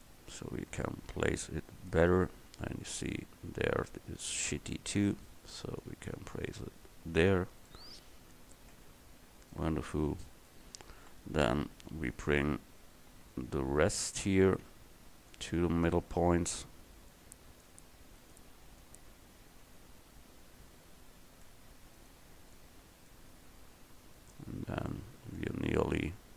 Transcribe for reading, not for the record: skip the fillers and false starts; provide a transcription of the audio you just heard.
so we can place it better. And you see there is shitty too, so we can place it there. Wonderful. Then we bring the rest here to the middle points. And then we are nearly